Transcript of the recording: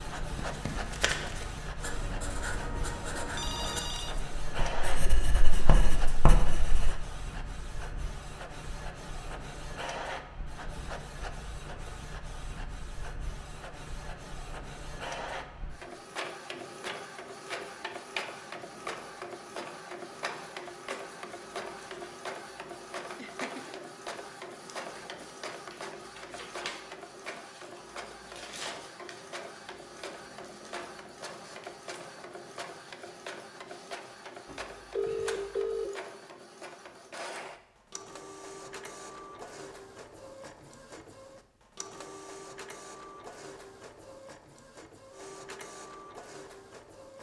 (no speech)